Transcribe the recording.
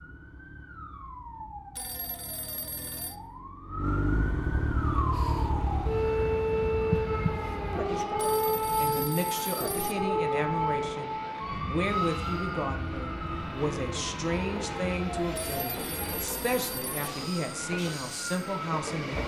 And the mixture of pity and admiration wherewith he regarded her was a strange thing to observe, especially after he had seen how simple Halcyone